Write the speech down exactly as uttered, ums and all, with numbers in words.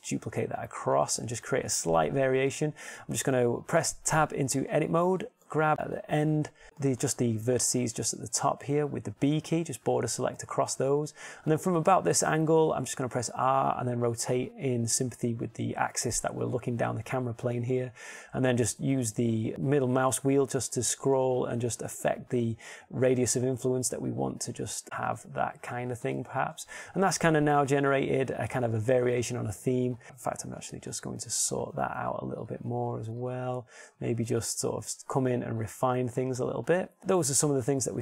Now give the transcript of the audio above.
duplicate that across and just create a slight variation. I'm just going to press tab into edit mode, grab at the end the just the vertices just at the top here with the B key, just border select across those, and then from about this angle I'm just going to press R and then rotate in sympathy with the axis that we're looking down the camera plane here, and then just use the middle mouse wheel just to scroll and just affect the radius of influence that we want to just have that kind of thing perhaps. And that's kind of now generated a kind of a variation on a theme. In fact, I'm actually just going to sort that out a little bit more as well, maybe just sort of come in and refine things a little bit. Those are some of the things that we